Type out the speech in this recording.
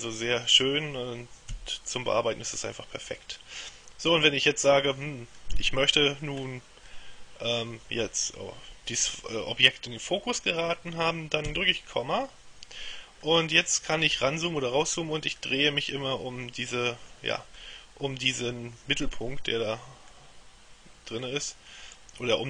Also sehr schön und zum Bearbeiten ist es einfach perfekt. So, und wenn ich jetzt sage, ich möchte nun jetzt dieses Objekt in den Fokus geraten haben, dann drücke ich Komma. Und jetzt kann ich ranzoomen oder rauszoomen und ich drehe mich immer um diesen Mittelpunkt, der da drin ist, oder um